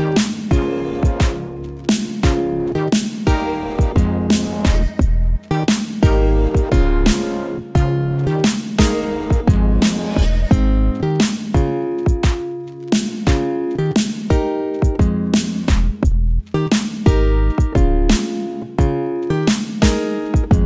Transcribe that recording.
(no speech)